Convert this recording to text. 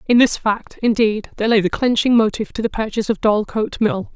In this fact, indeed, there lay the clenching motive to the purchase of Dorlcote Mill.